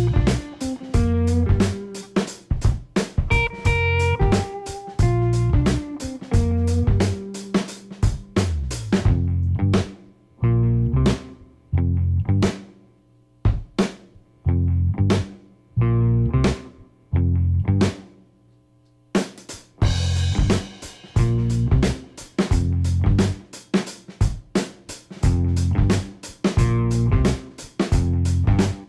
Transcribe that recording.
(no speech)